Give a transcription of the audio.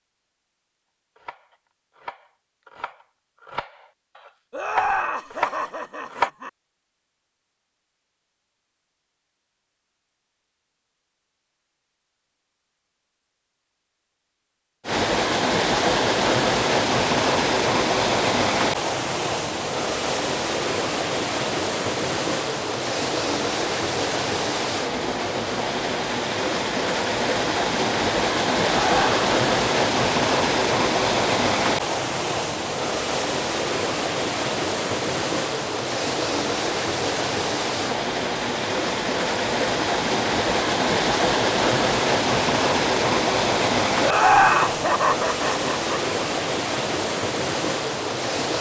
(no speech)